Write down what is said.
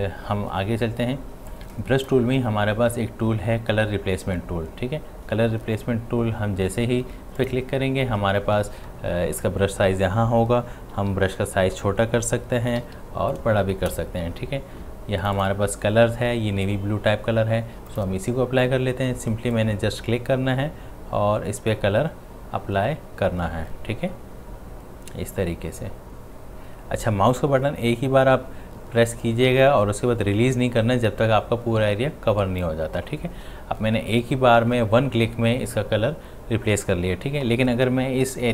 हम आगे चलते हैं। ब्रश टूल में हमारे पास एक टूल है कलर रिप्लेसमेंट टूल, ठीक है। कलर रिप्लेसमेंट टूल हम जैसे ही पे क्लिक करेंगे हमारे पास इसका ब्रश साइज़ यहाँ होगा। हम ब्रश का साइज़ छोटा कर सकते हैं और बड़ा भी कर सकते हैं, ठीक है। यहाँ हमारे पास कलर है, ये नेवी ब्लू टाइप कलर है, सो हम इसी को अप्लाई कर लेते हैं। सिंपली मैंने जस्ट क्लिक करना है और इस पर कलर अप्लाई करना है, ठीक है, इस तरीके से। अच्छा, माउस का बटन एक ही बार आप प्रेस कीजिएगा और उसके बाद रिलीज़ नहीं करना जब तक आपका पूरा एरिया कवर नहीं हो जाता, ठीक है। अब मैंने एक ही बार में 1 क्लिक में इसका कलर रिप्लेस कर लिया, ठीक है। लेकिन अगर मैं इस